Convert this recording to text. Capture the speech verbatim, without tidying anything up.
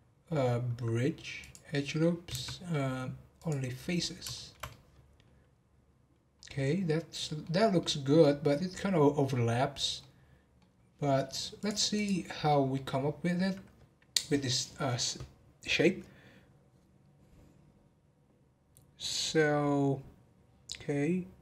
uh, bridge, edge loops, uh, only faces. Okay, that's that looks good, but it kind of overlaps. But let's see how we come up with it, with this uh, shape. So, okay,